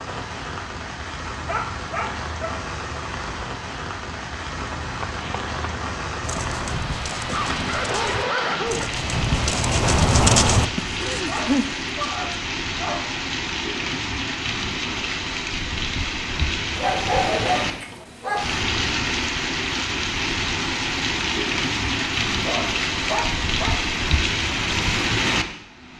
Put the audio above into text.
(no speech)